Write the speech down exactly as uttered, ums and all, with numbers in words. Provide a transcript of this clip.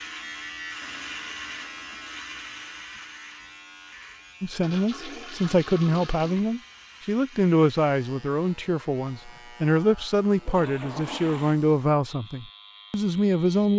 Sentiments, since I couldn't help having them? She looked into his eyes with her own tearful ones, and her lips suddenly parted as if she were going to avow something. He accuses me of his own